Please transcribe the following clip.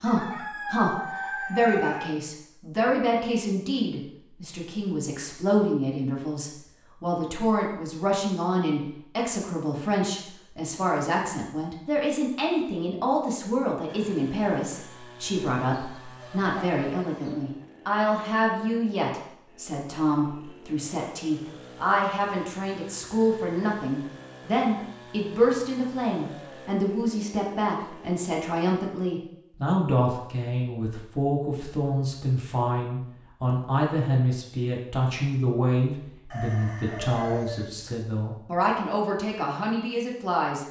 Very bad case. Very bad case indeed." Mr. King was exploding at intervals, while the torrent was rushing on in execrable French, as far as accent went. "There isn't anything in all this world that isn't in Paris," she brought up, not very elegantly. "I'll have you yet," said Tom, through set teeth. "I haven't trained at school for nothing." Then it burst into flame, and the Woozy stepped back and said triumphantly, "Now doth Cain with fork of thorns confine on either hemisphere, touching the wave beneath the towers of Seville. For I can overtake a honeybee as it flies.